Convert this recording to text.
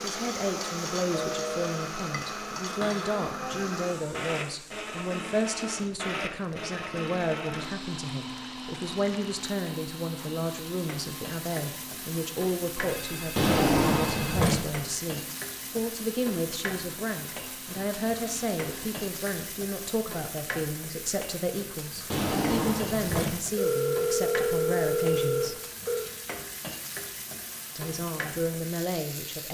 His head ached from the blaze which had fallen upon it. It was growing dark, June day though it was, and when first he seems to have become exactly aware of what had happened to him, it was when he was turned into one of the larger rooms of the Abbaye, in which all were put who had the bottom place going to sleep. For, to begin with, she was of rank, and I have heard her say that people of rank do not talk about their feelings except to their equals, and even to them they conceal them except upon rare occasions. To his arm during the melee which had